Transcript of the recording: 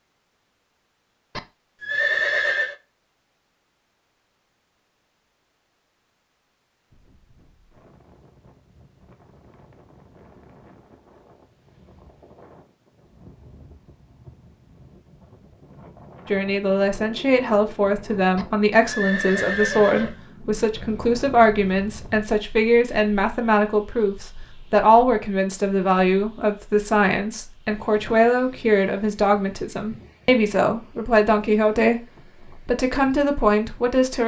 journey the licentiate held forth to them on the excellences of the sword, with such conclusive arguments, and such figures and mathematical proofs, that all were convinced of the value of the science, and Corchuelo cured of his dogmatism. "Maybe so," replied Don Quixote, "but to come to the point, what does